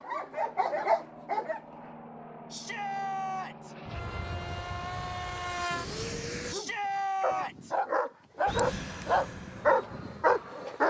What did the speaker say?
Shit! Shit!